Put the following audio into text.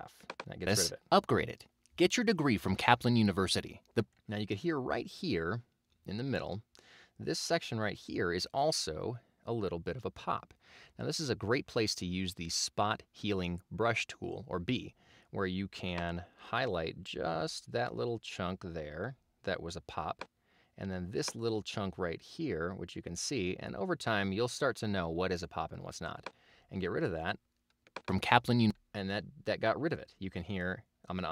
That gets rid of it. Upgrade it. Get your degree from Kaplan University. Now you can hear right here in the middle, this section right here is also a little bit of a pop. Now this is a great place to use the Spot Healing Brush Tool, or B, where you can highlight just that little chunk there that was a pop, and then this little chunk right here, which you can see, and over time you'll start to know what is a pop and what's not. And get rid of that from Kaplan, and that got rid of it. You can hear, I'm going to